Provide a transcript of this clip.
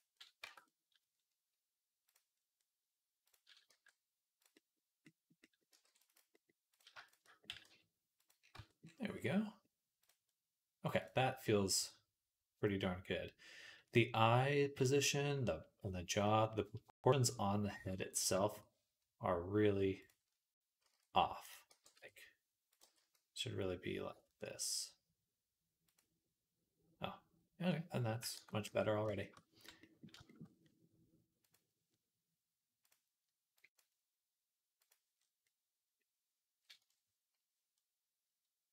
There we go. Okay, that feels pretty darn good. The eye position, and the jaw, the proportions on the head itself are really off. Like, should really be like this. Oh, okay, and that's much better already.